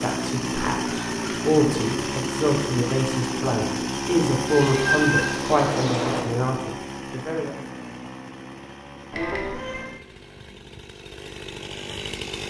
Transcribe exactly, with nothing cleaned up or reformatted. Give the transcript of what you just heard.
That to catch, or to exult in the race's flow, is a form of conduct quite unbecoming an artist. The very